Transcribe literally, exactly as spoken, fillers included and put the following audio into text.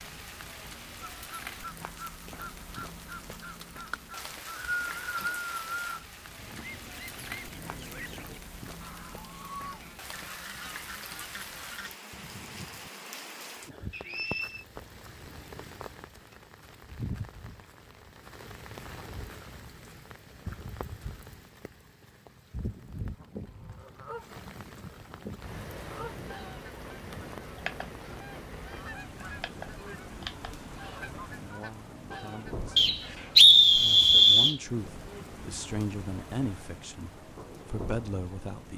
Truth is stranger than any fiction, for Bedloe without the